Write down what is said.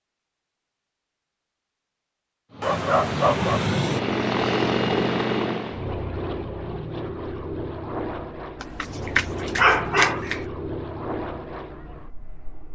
(no speech)